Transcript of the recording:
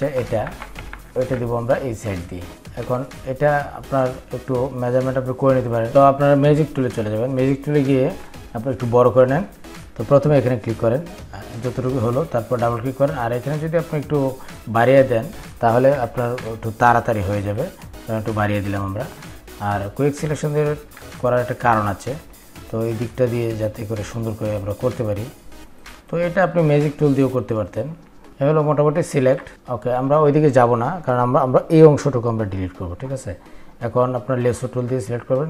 এটা ওইটা দিব আমরা এই সাইড দিয়ে। এখন এটা আপনার একটু মেজারমেন্ট আপনি করে নিতে পারেন। তো আপনারা ম্যাজিক টুলে চলে যাবেন, ম্যাজিক টুলে গিয়ে আপনি একটু বড় করে নেন। তো প্রথমে এখানে ক্লিক করেন যতটুকু হলো, তারপর ডাবল ক্লিক করেন। আর এখানে যদি আপনি একটু বাড়িয়ে দেন তাহলে আপনার একটু তাড়াতাড়ি হয়ে যাবে, একটু বাড়িয়ে দিলাম আমরা। আর কুইক সিলেকশন দিয়ে করার একটা কারণ আছে, তো এই দিকটা দিয়ে যাতে করে সুন্দর করে আমরা করতে পারি। তো এটা আপনি ম্যাজিক টুল দিয়েও করতে পারতেন। এ হলো মোটামুটি সিলেক্ট। ওকে, আমরা ওইদিকে যাব না, কারণ আমরা এই অংশটুকু আমরা ডিলিট করব, ঠিক আছে। এখন আপনার লেসো টুল দিয়ে সিলেক্ট করবেন,